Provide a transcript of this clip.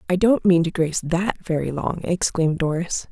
"I don't mean to grace that very long," exclaimed Doris.